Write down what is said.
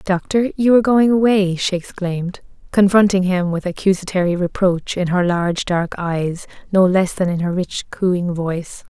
"Doctor, you are going away," she exclaimed, confronting him with accusatory reproach in her large dark eyes, no less than in her rich, cooing voice.